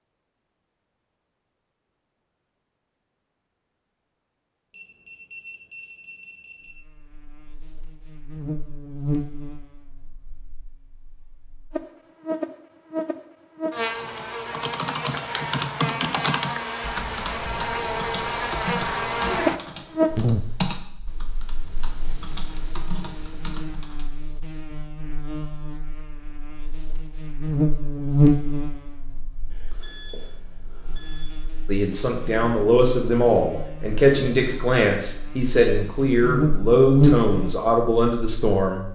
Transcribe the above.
He had sunk down the lowest of them all, and catching Dick's glance, he said in clear, low tones audible under the storm,